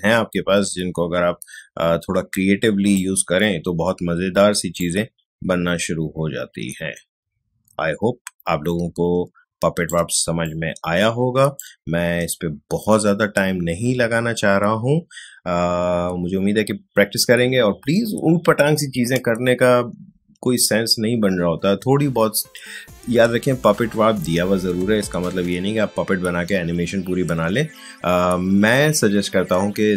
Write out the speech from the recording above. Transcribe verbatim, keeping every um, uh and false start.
हैं आपके पास जिनको अगर आप थोड़ा क्रिएटिवली यूज करें तो बहुत मजेदार सी चीजें बनना शुरू हो जाती हैं। आई होप आप लोगों को पपेट वार्प्स समझ में आया होगा। मैं इस पे बहुत ज़्यादा टाइम नहीं लगाना चाह रहा हूँ। मुझे उम्मीद है कि प्रैक्टिस करेंगे और प्लीज़ ऊट पटांग सी चीज़ें करने का कोई सेंस नहीं बन रहा होता। थोड़ी बहुत याद रखें, पपेट वार्प दिया हुआ ज़रूर है, इसका मतलब ये नहीं कि आप पपेट बना के एनिमेशन पूरी बना लें। आ, मैं सजेस्ट करता हूँ कि